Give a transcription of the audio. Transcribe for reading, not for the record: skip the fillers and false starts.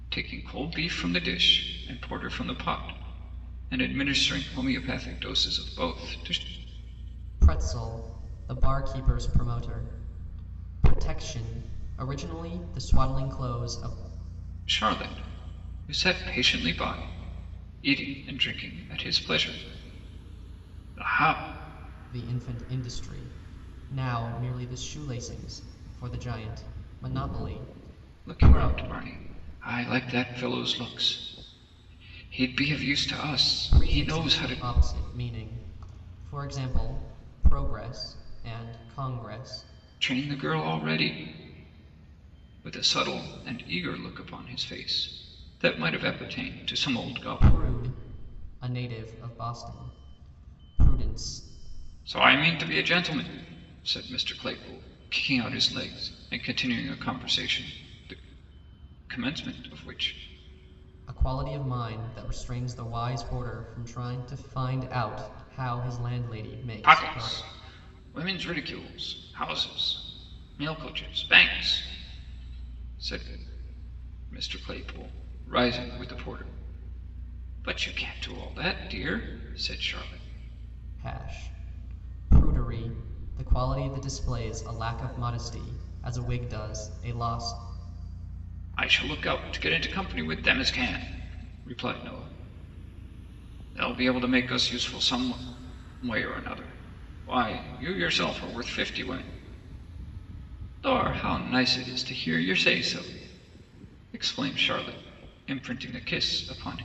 taking cold beef from the dish and porter from the pot, and administering homeopathic doses of both to Pretzel, the barkeeper's promoter. Protection, originally the swaddling clothes of Charlotte, who sat patiently by, eating and drinking at his pleasure. Aha! The infant industry, now merely the shoelacings for the giant. Monopoly. Looking round to Barney. I like that fellow's looks. He'd be of use to us. He knows how to... Opposite meaning. For example, progress and congress. Train the girl already? With a subtle and eager look upon his face that might have appertained to some old goblin. Prude, a native of Boston. Prudence. So I mean to be a gentleman, said Mr. Claypool, kicking out his legs and continuing a conversation, the commencement of which... A quality of mind that restrains the wise boarder from trying to find out how his landlady makes pockets, women's ridicules, houses, mail coaches, banks, said Mr. Claypool, rising with the porter. But you can't do all that, dear, said Charlotte. Hash. Prudery, the quality that displays a lack of modesty, as a wig does a loss. I shall look out to get into company with them as can, replied Noah. They'll be able to make us useful some way or another. Why, you yourself are worth 50 women. Lord, how nice it is to hear you say so, exclaimed Charlotte, imprinting a kiss upon